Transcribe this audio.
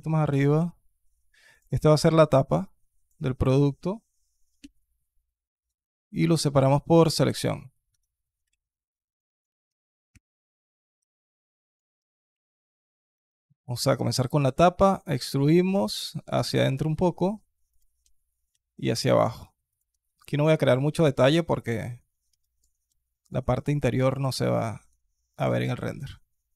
más arriba. Esta va a ser la tapa del producto. Y lo separamos por selección. Vamos a comenzar con la tapa. Extruimos hacia adentro un poco. Y hacia abajo. Aquí no voy a crear mucho detalle porque la parte interior no se va a ver en el render.